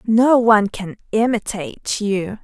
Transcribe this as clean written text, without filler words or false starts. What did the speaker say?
No one can imitate you.